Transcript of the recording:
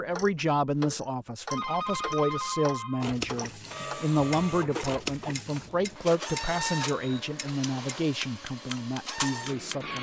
every job in this office, from office boy to sales manager in the lumber department, and from freight clerk to passenger agent in the navigation company, Matt Peasley supplemented.